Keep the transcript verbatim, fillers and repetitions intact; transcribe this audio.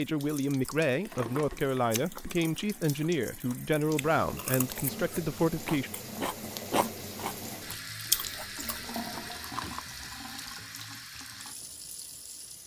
Major William McRae of North Carolina became chief engineer to General Brown and constructed the fortification.